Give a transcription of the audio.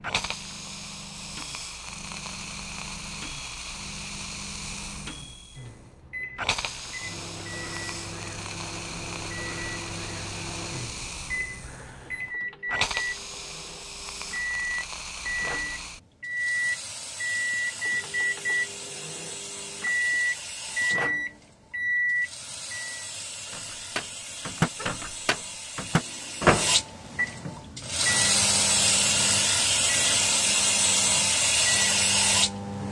(no speech)